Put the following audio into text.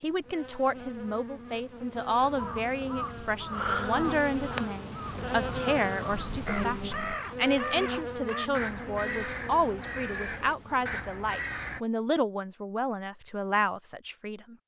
He would contort his mobile face into all the varying expressions of wonder and dismay, of terror or stupefaction, and his entrance to the children's ward was always greeted with outcries of delight when the little ones were well enough to allow of such freedom.